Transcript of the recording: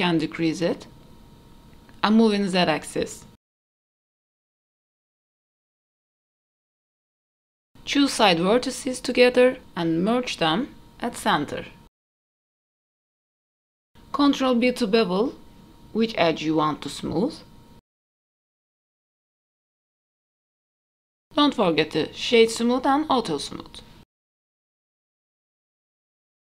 can decrease it. I'm moving the Z-axis. Choose side vertices together and merge them at center. Ctrl B to bevel which edge you want to smooth. Don't forget to shade smooth and auto smooth.